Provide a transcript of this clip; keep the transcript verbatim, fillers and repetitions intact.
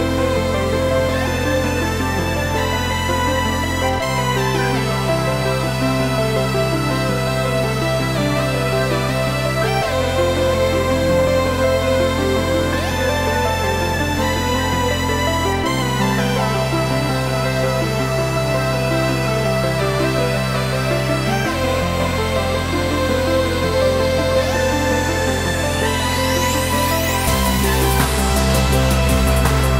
(no speech)